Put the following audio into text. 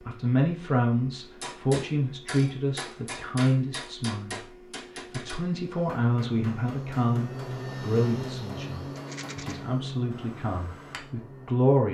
After many frowns, fortune has treated us with the kindest smile. For 24 hours we have had a calm, brilliant sunshine, which is absolutely calm, with glorious